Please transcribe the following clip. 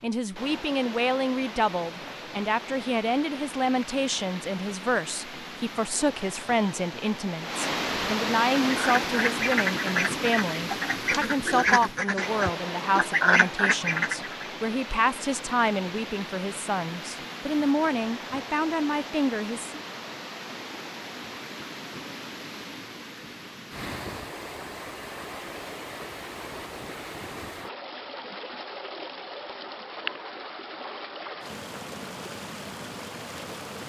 and his weeping and wailing redoubled. And after he had ended his lamentations and his verse, he forsook his friends and intimates, and denying himself to his women and his family, cut himself off from the world in the house of lamentations, where he passed his time in weeping for his sons. But in the morning I found on my finger his...